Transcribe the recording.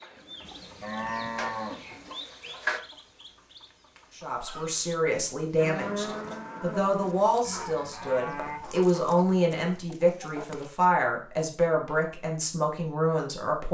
Shops were seriously damaged, but though the walls still stood, it was only an empty victory for the fire, as bare brick and smoking ruins are